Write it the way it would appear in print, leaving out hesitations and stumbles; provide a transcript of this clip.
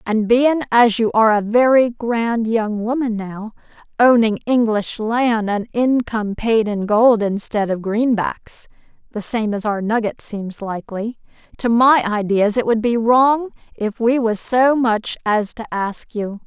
And being as you are a very grand young woman now, owning English land and income paid in gold instead of greenbacks, the same as our Nugget seems likely, to my ideas it would be wrong if we was so much as to ask you.